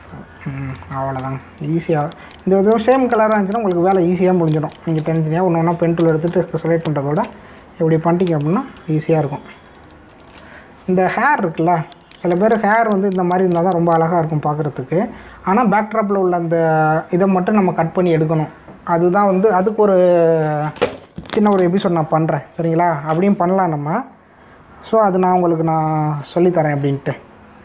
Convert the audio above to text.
அவ்வளோதாங்க, ஈஸியாக இந்த இதுவும் சேம் கலராக இருந்துச்சுன்னா உங்களுக்கு வேலை ஈஸியாக முடிஞ்சிடும். நீங்கள் தனித்தனியாக ஒன்று ஒன்றா பென் டூல் எடுத்துகிட்டு செலக்ட் பண்ணுறதோட இப்படி பண்ணிட்டீங்க அப்படின்னா ஈஸியாக இருக்கும். இந்த ஹேர் இருக்குல்ல, சில பேர் ஹேர் வந்து இந்த மாதிரி இருந்தால் தான் ரொம்ப அழகாக இருக்கும் பார்க்குறதுக்கு. ஆனால் பேக்ட்ராப்பில் உள்ள அந்த இதை மட்டும் நம்ம கட் பண்ணி எடுக்கணும். அதுதான் வந்து அதுக்கு ஒரு சின்ன ஒரு எபிசோட் நான் பண்ணுறேன், சரிங்களா? அப்படியும் பண்ணலாம் நம்ம. ஸோ அது நான் உங்களுக்கு சொல்லித்தரேன் அப்படின்ட்டு.